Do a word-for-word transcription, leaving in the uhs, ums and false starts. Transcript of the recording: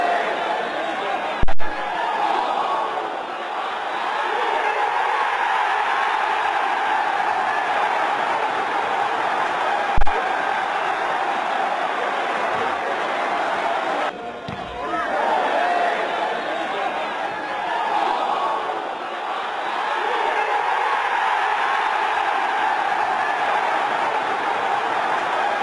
(no speech)